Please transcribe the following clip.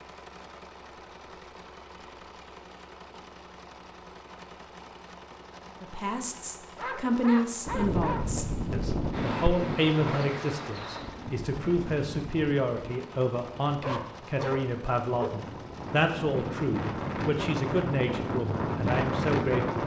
Pasts, companies, and vaults. The whole aim of my existence is to prove her superiority over Auntie Katerina Pavlovna. That's all true, but she's a good-natured woman, and I am so grateful